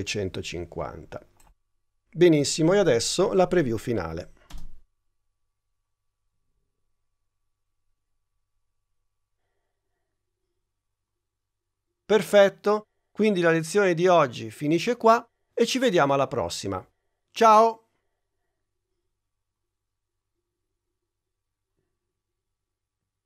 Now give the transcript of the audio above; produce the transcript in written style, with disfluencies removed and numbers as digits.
150. Benissimo, e adesso la preview finale. Perfetto, quindi la lezione di oggi finisce qua e ci vediamo alla prossima. Ciao!